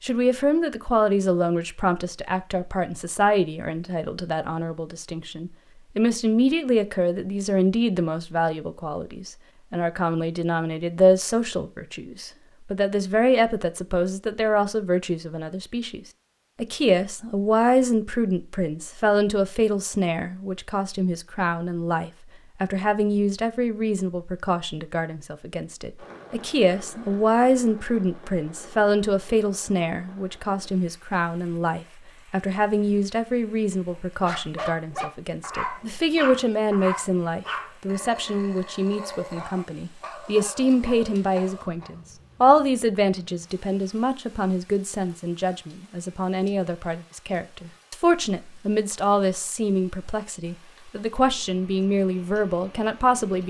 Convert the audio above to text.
Should we affirm that the qualities alone which prompt us to act our part in society are entitled to that honorable distinction, it must immediately occur that these are indeed the most valuable qualities, and are commonly denominated the social virtues, but that this very epithet supposes that there are also virtues of another species. Achaeus, a wise and prudent prince, fell into a fatal snare, which cost him his crown and life, after having used every reasonable precaution to guard himself against it. Achaeus, a wise and prudent prince, fell into a fatal snare, which cost him his crown and life, after having used every reasonable precaution to guard himself against it. The figure which a man makes in life, the reception which he meets with in company, the esteem paid him by his acquaintance, all these advantages depend as much upon his good sense and judgment as upon any other part of his character. It's fortunate, amidst all this seeming perplexity, that the question, being merely verbal, cannot possibly be